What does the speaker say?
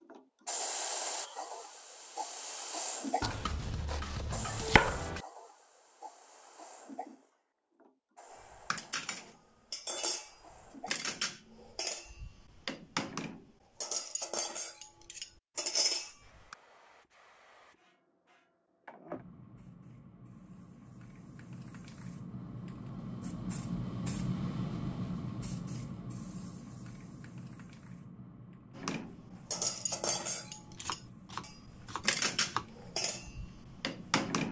(no speech)